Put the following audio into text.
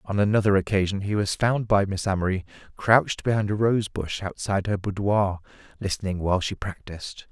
On another occasion he was found by Miss Amory crouched behind a rose bush outside her boudoir, listening while she practiced.